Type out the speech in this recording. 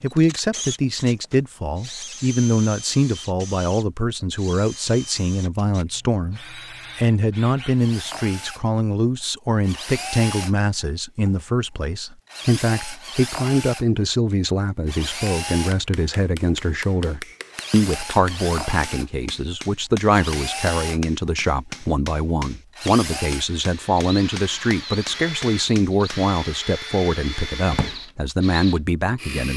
If we accept that these snakes did fall, even though not seen to fall by all the persons who were out sightseeing in a violent storm, and had not been in the streets crawling loose or in thick tangled masses in the first place. In fact, he climbed up into Sylvie's lap as he spoke and rested his head against her shoulder. With cardboard packing cases, which the driver was carrying into the shop one by one. One of the cases had fallen into the street, but it scarcely seemed worthwhile to step forward and pick it up, as the man would be back again in